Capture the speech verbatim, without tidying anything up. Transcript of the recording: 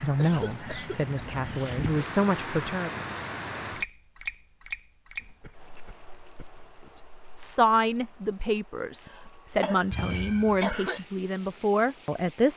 I don't know, said Miss Cassowary, who was so much perturbed. Sign the papers, said Montoni, more impatiently than before. At this